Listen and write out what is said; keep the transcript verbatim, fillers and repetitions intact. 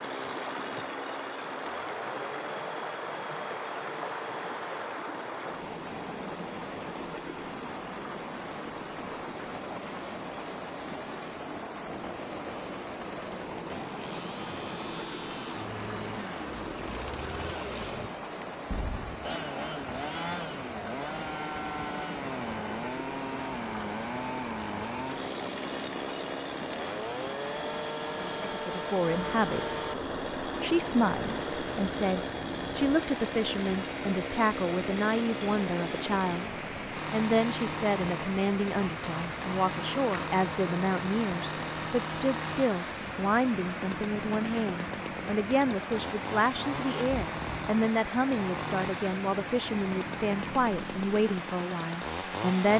Foreign habits. She smiled and said, she looked at the fisherman and his tackle with the naive wonder of a child, and then she said in a commanding undertone and walked ashore, as did the mountaineers, but stood still, winding something with one hand, and again the fish would flash into the air, and then that humming would start again while the fisherman would stand quiet and waiting for a while, and then